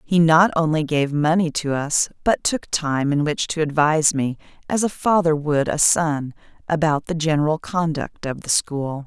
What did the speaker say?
He not only gave money to us, but took time in which to advise me, as a father would a son, about the general conduct of the school.